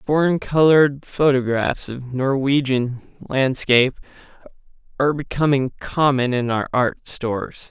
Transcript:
Foreign-colored photographs of Norwegian landscape are becoming common in our art stores.